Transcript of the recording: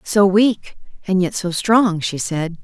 "So weak, and yet so strong," she said.